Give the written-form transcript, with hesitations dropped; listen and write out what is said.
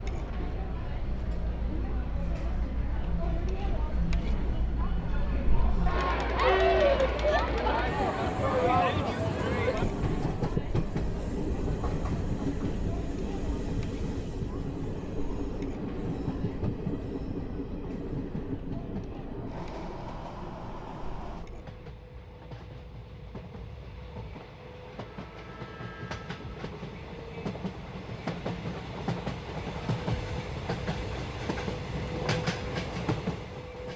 (no speech)